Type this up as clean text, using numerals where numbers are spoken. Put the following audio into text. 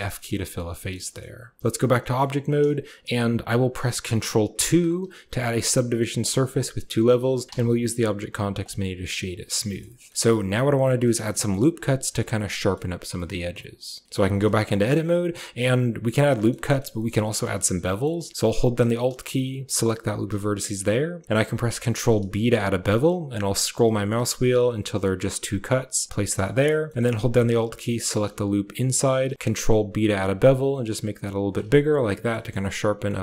F key to fill a face there. Let's go back to object mode, and I will press Ctrl 2 to add a subdivision surface with 2 levels, and we'll use the object context menu to shade it smooth. So now what I want to do is add some loop cuts to kind of sharpen up some of the edges. So I can go back into edit mode, and we can add loop cuts, but we can also add some bevels. So I'll hold down the Alt key, select that loop of vertices there, and I can press Ctrl B to add a bevel, and I'll scroll my mouse wheel until there are just 2 cuts, place that there, and then hold down the Alt key, select the loop inside, Ctrl B to add a bevel, and just make that a little bit bigger like that to kind of sharpen up